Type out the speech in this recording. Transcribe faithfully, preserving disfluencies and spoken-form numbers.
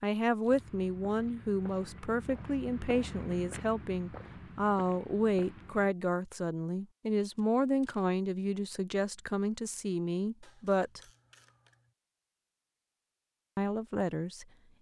I have with me one who most perfectly and patiently is helping—" "Oh, wait," cried Garth suddenly. "It is more than kind of you to suggest coming to see me, but—" Pile of letters